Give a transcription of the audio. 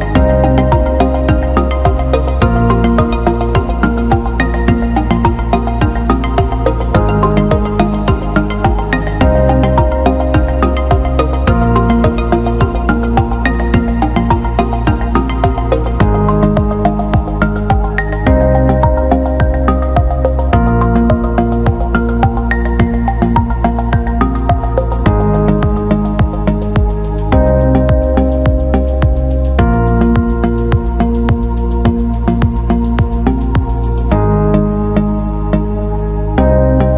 (no speech)